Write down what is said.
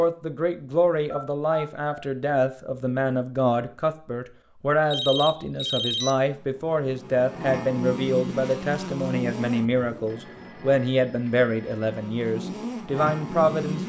forth the great glory of the life after death of the man of God Cuthbert, whereas the loftiness of his life before his death had been revealed by the testimony of many miracles, when he had been buried 11 years. Divine Providence